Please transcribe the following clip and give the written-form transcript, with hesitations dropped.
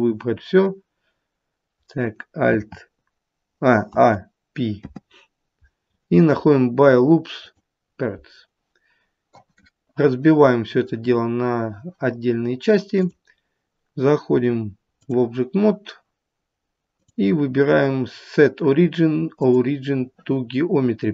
выбрать все. Так, Alt, P. И находим by loops parts. Разбиваем все это дело на отдельные части. Заходим в Object Mode и выбираем Set Origin to Geometry.